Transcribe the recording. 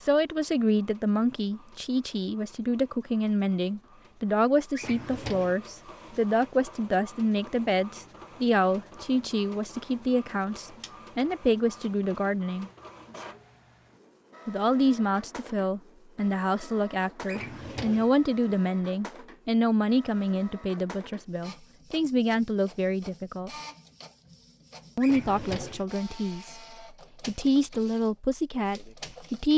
So it was agreed that the monkey, Chi-Chi, was to do the cooking and mending, the dog was to sweep the floors, the duck was to dust and make the beds, the owl, Chee-Chee, was to keep the accounts, and the pig was to do the gardening. With all these mouths to fill, and the house to look after, and no one to do the mending, and no money coming in to pay the butcher's bill, things began to look very difficult. Only thoughtless children tease. He teased the little pussy cat, he teased